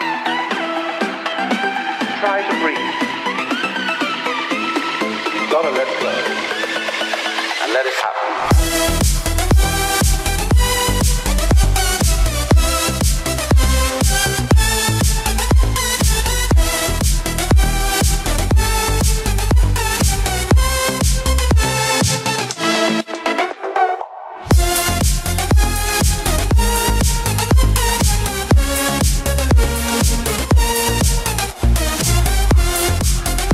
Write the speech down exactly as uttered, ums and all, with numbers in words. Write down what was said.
Try to breathe. You've got to let go and let it happen.